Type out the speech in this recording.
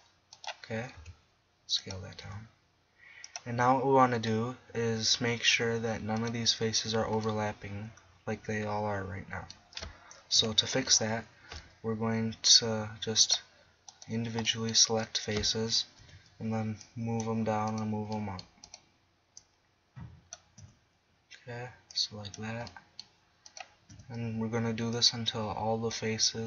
Okay, scale that down. And now what we want to do is make sure that none of these faces are overlapping like they all are right now. So to fix that, we're going to just individually select faces and then move them down and move them up. Okay, so like that. And we're going to do this until all the faces